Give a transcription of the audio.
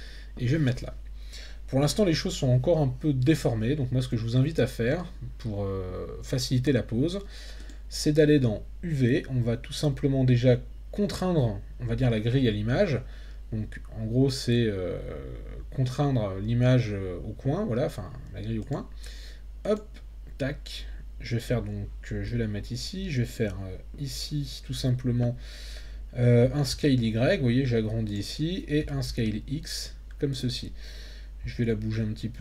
et je vais me mettre là. Pour l'instant, les choses sont encore un peu déformées, donc moi ce que je vous invite à faire, pour faciliter la pose, c'est d'aller dans UV, on va tout simplement déjà contraindre, on va dire, la grille à l'image, donc en gros c'est contraindre l'image au coin, voilà, enfin la grille au coin, hop, tac, je vais faire donc, je vais la mettre ici, je vais faire ici tout simplement un scale Y, vous voyez j'agrandis ici, et un scale X, comme ceci. Je vais la bouger un petit peu.